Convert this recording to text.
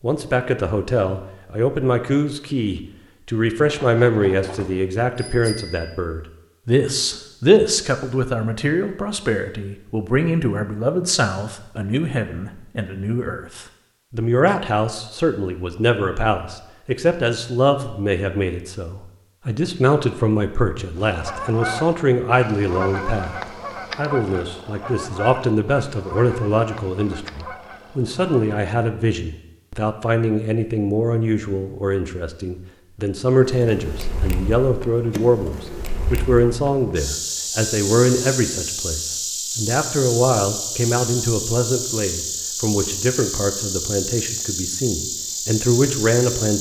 Once back at the hotel, I opened my Coues key to refresh my memory as to the exact appearance of that bird. This, coupled with our material prosperity, will bring into our beloved South a new heaven and a new earth. The Murat house certainly was never a palace, except as love may have made it so. I dismounted from my perch at last and was sauntering idly along the path. Idleness like this is often the best of ornithological industry, when suddenly I had a vision, without finding anything more unusual or interesting than summer tanagers and yellow-throated warblers, which were in song there, as they were in every such place, and after a while came out into a pleasant glade, from which different parts of the plantation could be seen, and through which ran a plantation